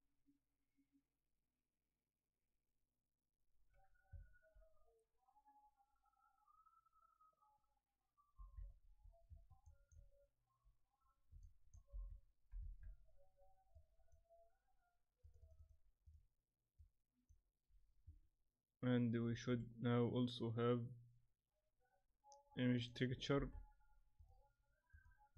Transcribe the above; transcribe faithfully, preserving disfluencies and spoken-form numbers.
And we should now also have image texture.